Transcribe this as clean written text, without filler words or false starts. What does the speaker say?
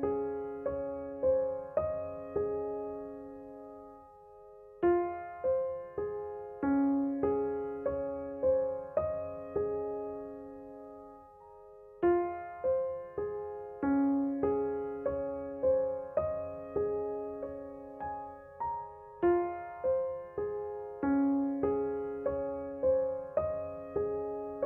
(no speech)